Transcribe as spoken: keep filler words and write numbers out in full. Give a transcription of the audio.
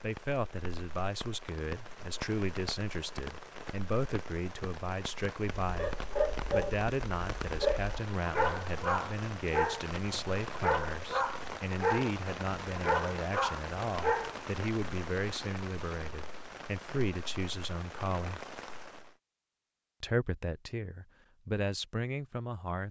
They felt that his advice was good, as truly disinterested, and both agreed to abide strictly by it, but doubted not that as Captain Rattler had not been engaged in any slave commerce, and indeed had not been in the late action at all, that he would be very soon liberated, and free to choose his own calling. Interpret that tear but as springing from a heart